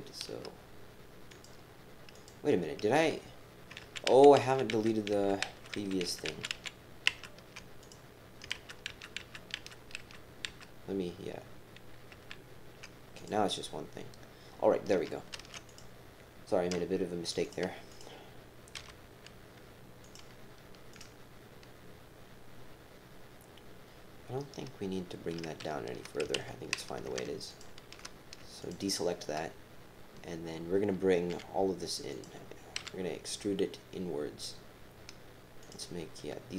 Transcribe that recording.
So, wait a minute, did I? Oh, I haven't deleted the previous thing. Let me, yeah. Okay, now it's just one thing. Alright, there we go. Sorry, I made a bit of a mistake there. I don't think we need to bring that down any further. I think it's fine the way it is. So deselect that, and then we're going to bring all of this in. We're going to extrude it inwards. Let's make, yeah, these